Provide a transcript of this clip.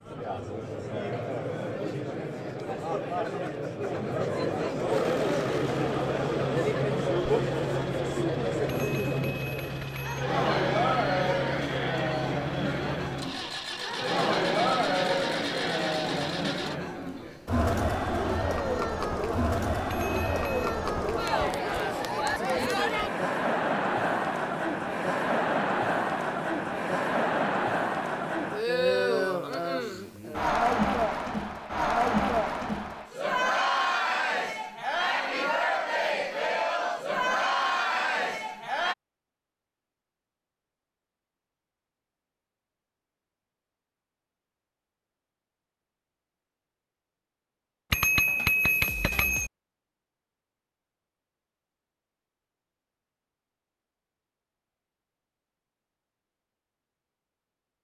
(no speech)